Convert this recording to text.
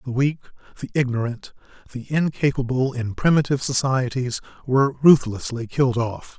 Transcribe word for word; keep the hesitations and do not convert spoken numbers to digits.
The weak, the ignorant, the incapable in primitive societies were ruthlessly killed off.